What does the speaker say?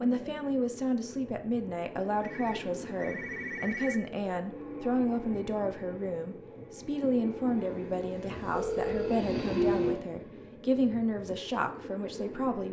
When the family was sound asleep at midnight, a loud crash was heard, and Cousin Anne, throwing open the door of her room, speedily informed everybody in the house that her bed had come down with her, giving her nerves a shock from which they probably